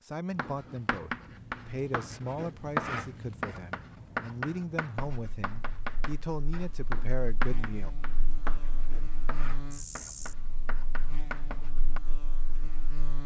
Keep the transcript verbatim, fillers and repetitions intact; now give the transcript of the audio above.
Simon bought them both, paid as small a price as he could for them, and leading them home with him, he told Nina to prepare a good meal.